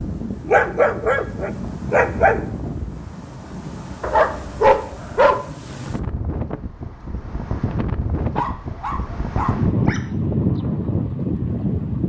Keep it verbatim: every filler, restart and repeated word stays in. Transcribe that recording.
(no speech)